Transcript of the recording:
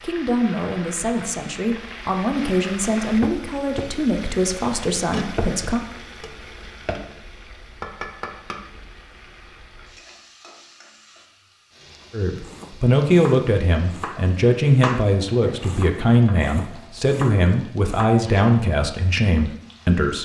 King Domno in the 7th century, on one occasion sent a many-colored tunic to his foster son, Prince Con. Pinocchio looked at him, and judging him by his looks to be a kind man, said to him, with eyes downcast in shame, "Enters."